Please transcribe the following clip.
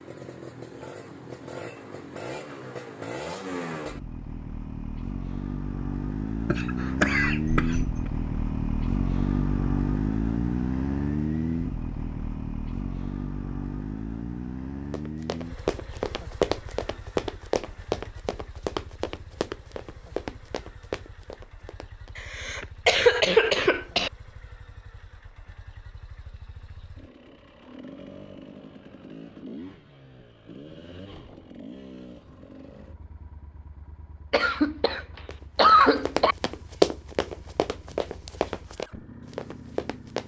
(no speech)